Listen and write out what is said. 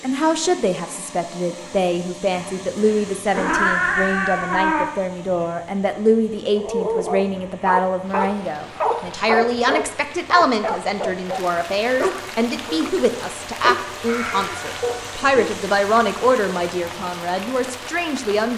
And how should they have suspected it, they who fancied that Louis XVII reigned on the night of Thermidor, and that Louis XVIII was reigning at the Battle of Marengo? An entirely unexpected element has entered into our affairs, and it behoveth us to act in concert. Pirate of the Byronic Order, my dear Conrad, you are strangely